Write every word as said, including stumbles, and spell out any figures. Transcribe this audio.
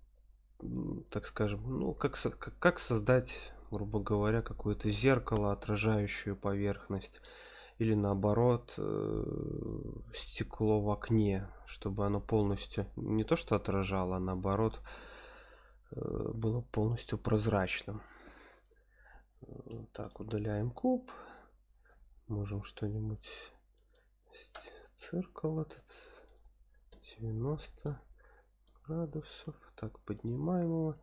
так скажем, ну, как, как создать, грубо говоря, какое-то зеркало, отражающую поверхность, или наоборот, стекло в окне, чтобы оно полностью не то что отражало, а наоборот было полностью прозрачным. Так, удаляем куб. Можем что-нибудь, циркул этот, девяносто градусов. Так, поднимаем его.